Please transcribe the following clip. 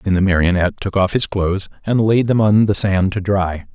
Then the marionette took off his clothes and laid them on the sand to dry.